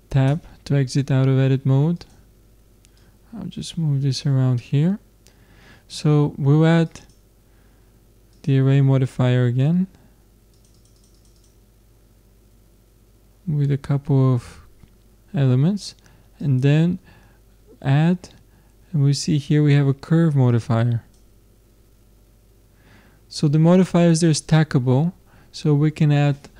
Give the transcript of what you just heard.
Tab to exit out of edit mode. I'll just move this around here. So we'll add the array modifier again with a couple of elements, and then add, and we see here we have a curve modifier. So the modifiers, they're stackable, so we can add